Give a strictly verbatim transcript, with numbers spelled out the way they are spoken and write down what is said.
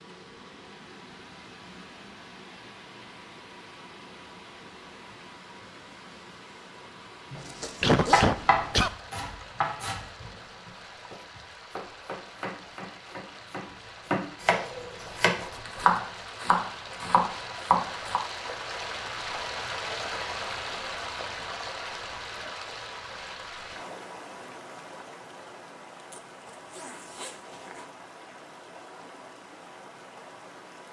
(no speech)